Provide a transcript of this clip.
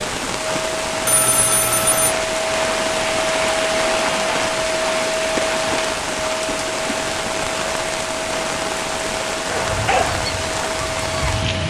(no speech)